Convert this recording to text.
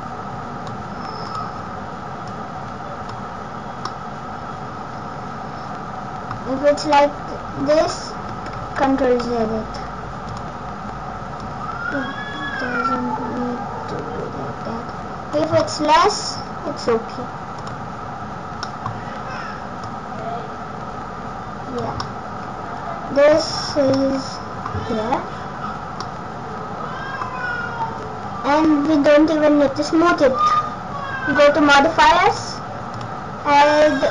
If it's like this, Control Z it. It doesn't need to be like that. If it's less, it's okay. Yeah. This is here. And we don't even need to smooth it. Go to modifiers, add